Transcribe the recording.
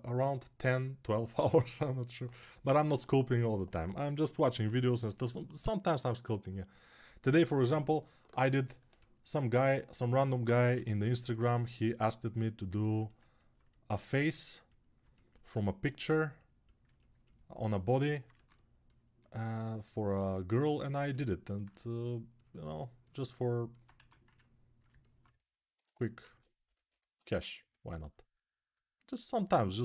around 10-12 hours, I'm not sure. But I'm not sculpting all the time. I'm just watching videos and stuff. Sometimes I'm sculpting, yeah. Today, for example, I did some random guy in the Instagram. He asked me to do a face from a picture on a body for a girl, and I did it. And, you know, just for quick cash, why not? Just sometimes,